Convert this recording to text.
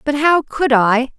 But how could I?